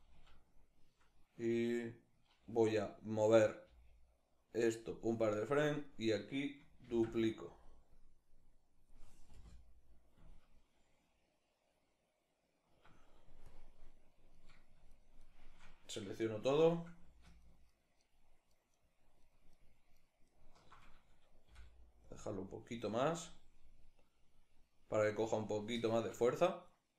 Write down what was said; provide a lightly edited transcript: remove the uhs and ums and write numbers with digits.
Y voy a mover esto un par de frames y aquí duplico. Selecciono todo. Dejarlo un poquito más para que coja un poquito más de fuerza.